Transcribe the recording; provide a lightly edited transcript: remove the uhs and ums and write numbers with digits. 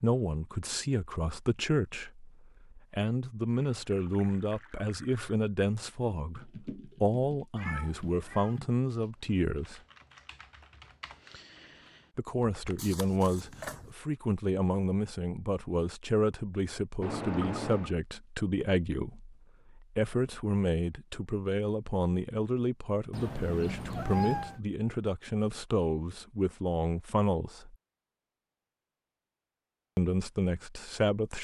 No one could see across the church, and the minister loomed up as if in a dense fog. All eyes were fountains of tears. The chorister even was frequently among the missing, but was charitably supposed to be subject to the ague. Efforts were made to prevail upon the elderly part of the parish to permit the introduction of stoves with long funnels. The next Sabbath